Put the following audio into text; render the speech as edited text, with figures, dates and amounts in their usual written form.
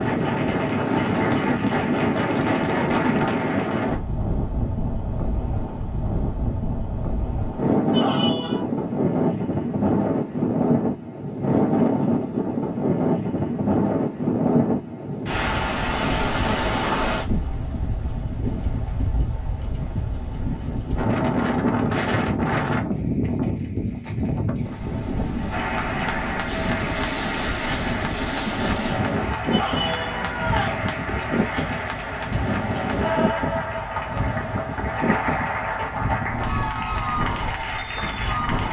(no speech)